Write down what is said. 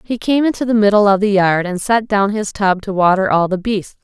He came into the middle of the yard and set down his tub to water all the beasts.